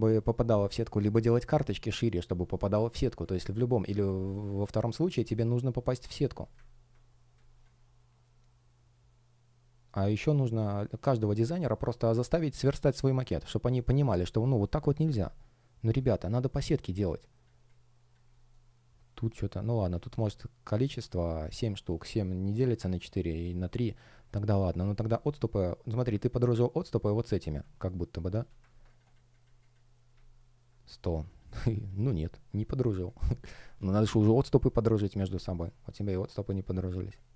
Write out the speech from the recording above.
попадало в сетку, либо делать карточки шире, чтобы попадало в сетку. То есть в любом или во втором случае тебе нужно попасть в сетку. А еще нужно каждого дизайнера просто заставить сверстать свой макет, чтобы они понимали, что ну вот так вот нельзя. Ну, ребята, надо по сетке делать. Тут что-то, ну ладно, тут может количество 7 штук, 7 не делится на 4 и на 3, тогда ладно. Ну тогда отступы, смотри, ты подружил отступы вот с этими, как будто бы, да? 100. Ну нет, не подружил. Но надо же уже отступы подружить между собой. У тебя и отступы не подружились.